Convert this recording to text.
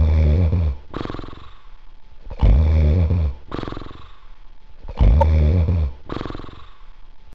(no speech)